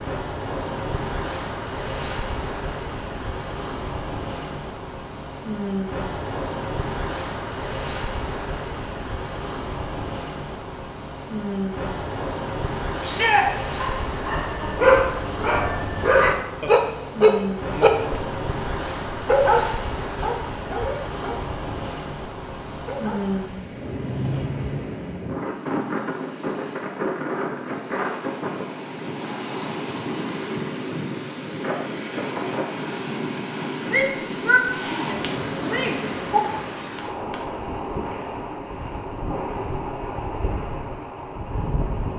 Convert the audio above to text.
Hmm. Hmm. Hmm. Hmm.